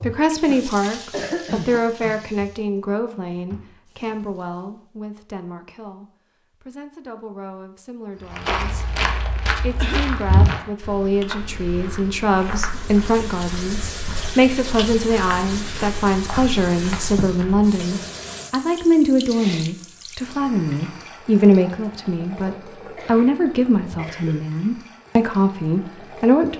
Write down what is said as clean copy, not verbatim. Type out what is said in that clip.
The Crespany Park, a thoroughfare connecting Grove Lane, Camberwell, with Denmark Hill, presents a double row of similar dwellings. Its clean breadth, with foliage of trees and shrubs in front gardens, makes it pleasant to the eye that finds pleasure in suburban London. I like men to adore me, to flatter me, even to make love to me, but I would never give myself to any man. My coffee. I don't